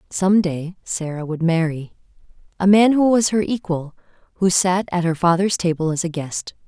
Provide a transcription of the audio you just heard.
Someday, Sarah would marry a man who was her equal, who sat at her father's table as a guest.